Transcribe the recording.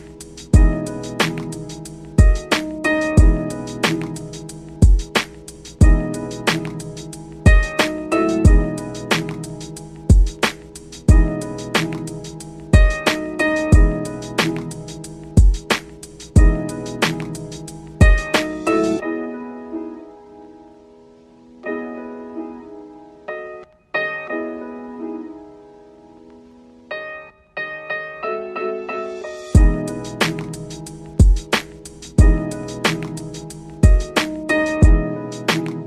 (no speech)